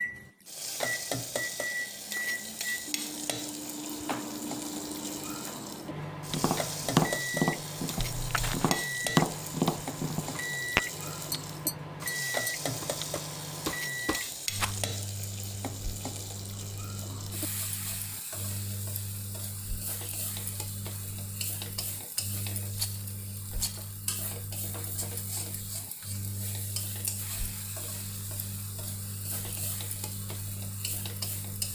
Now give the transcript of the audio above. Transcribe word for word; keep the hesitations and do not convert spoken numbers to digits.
(no speech)